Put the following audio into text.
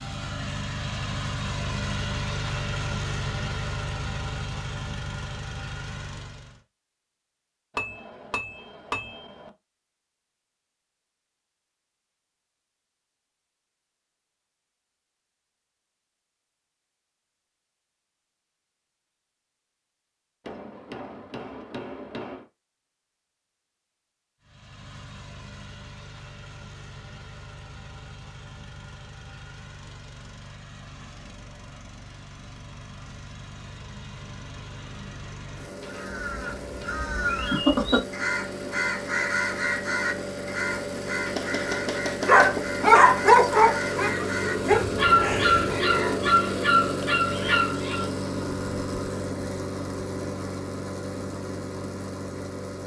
(no speech)